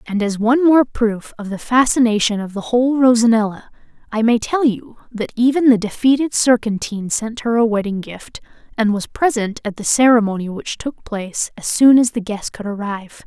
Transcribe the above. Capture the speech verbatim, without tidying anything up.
And as one more proof of the fascination of the whole Rosanella, I may tell you that even the defeated Serpentine sent her a wedding gift, and was present at the ceremony which took place as soon as the guests could arrive.